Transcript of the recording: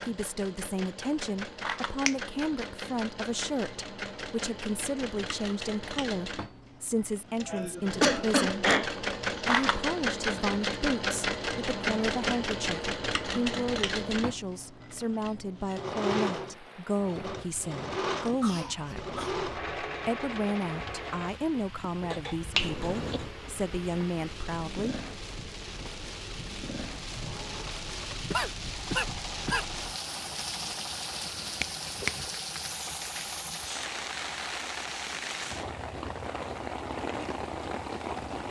He bestowed the same attention upon the cambric front of a shirt, which had considerably changed in color since his entrance into the prison, and he polished his varnished boots with the corner of a handkerchief embroidered with initials surmounted by a coronet. "Go," he said. "Go, my child." Edward ran out. "I am no comrade of these people," said the young man proudly.